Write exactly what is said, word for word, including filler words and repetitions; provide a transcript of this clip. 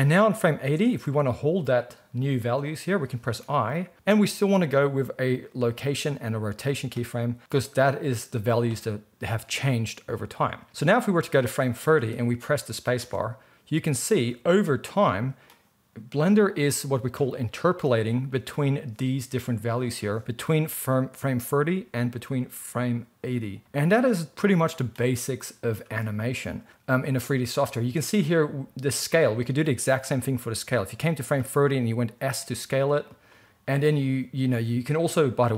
And now on frame eighty, if we want to hold that new values here, we can press I, and we still want to go with a location and a rotation keyframe because that is the values that have changed over time. So now if we were to go to frame thirty and we press the spacebar, you can see over time, Blender is what we call interpolating between these different values here, between frame thirty and between frame eighty. And that is pretty much the basics of animation um, in a three D software. You can see here the scale. We could do the exact same thing for the scale. If you came to frame thirty and you went S to scale it, and then you, you know, you can also, by the